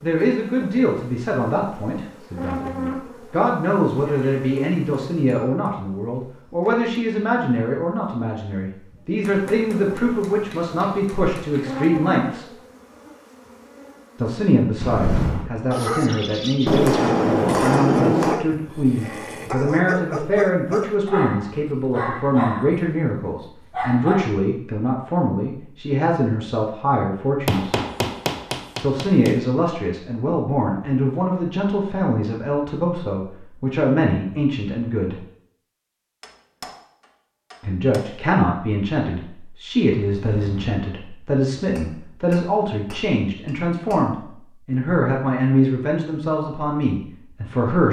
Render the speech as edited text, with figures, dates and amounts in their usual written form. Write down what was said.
There is a good deal to be said on that point, said D'Artagnan. God knows whether there be any Dulcinea or not in the world, or whether she is imaginary or not imaginary. These are things the proof of which must not be pushed to extreme lengths. Dulcinea, besides, has that within her that many days crowned as sceptred queen, for the merit of a fair and virtuous woman is capable of performing greater miracles, and virtually, though not formally, she has in herself higher fortunes. Dulcinea is illustrious and well born, and of one of the gentle families of El Toboso, which are many, ancient, and good. Conject cannot be enchanted. She it is that is enchanted, that is smitten, that is altered, changed, and transformed. In her have my enemies revenged themselves upon me, and for her